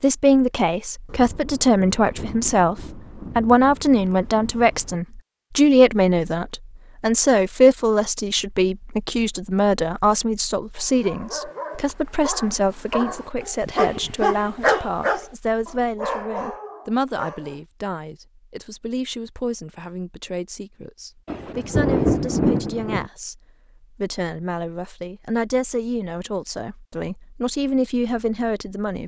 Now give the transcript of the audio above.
This being the case, Cuthbert determined to act for himself, and one afternoon went down to Rexton. Juliet may know that, and so, fearful lest he should be accused of the murder, asked me to stop the proceedings. Cuthbert pressed himself against the quickset hedge to allow her to pass, as there was very little room. The mother, I believe, died. It was believed she was poisoned for having betrayed secrets. Because I know he's a dissipated young ass, returned Mallow roughly, and I dare say you know it also. Not even if you have inherited the money